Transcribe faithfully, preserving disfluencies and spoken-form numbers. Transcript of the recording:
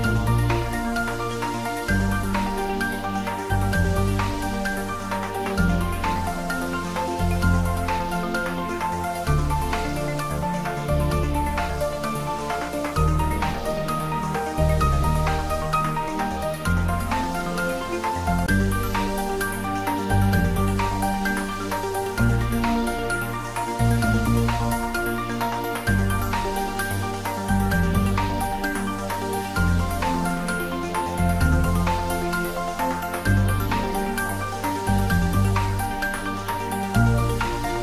(no speech)